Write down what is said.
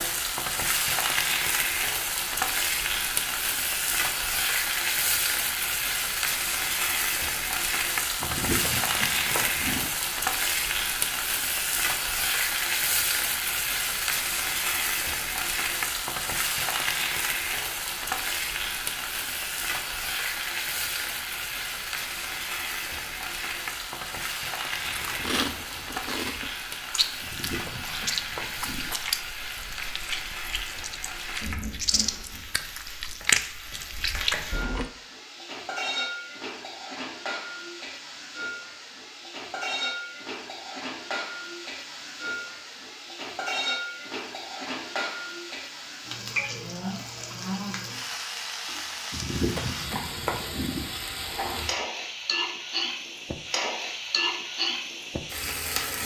(no speech)